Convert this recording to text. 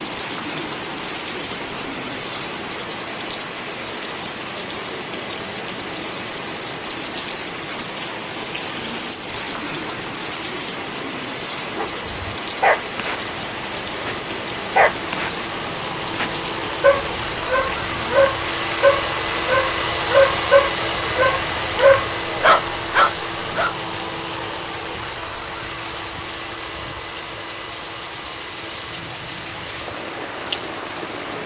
(no speech)